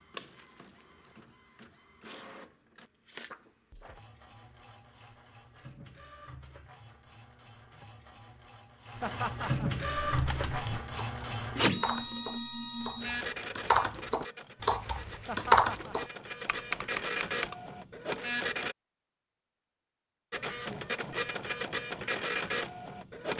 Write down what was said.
(no speech)